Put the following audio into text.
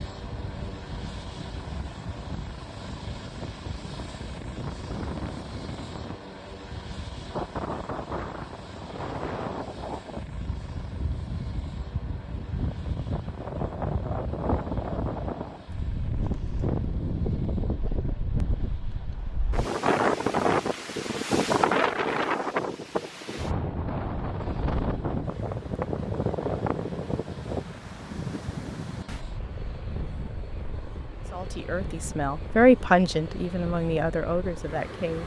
Salty, earthy smell, very pungent even among the other odors of that cave.